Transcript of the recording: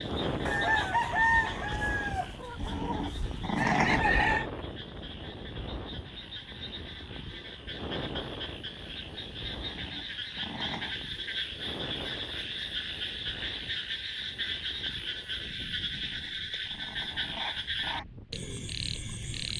(no speech)